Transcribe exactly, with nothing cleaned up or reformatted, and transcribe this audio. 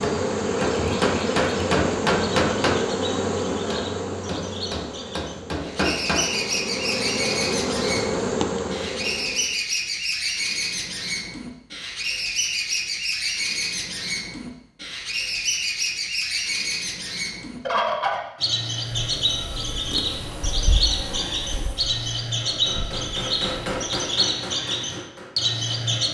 (no speech)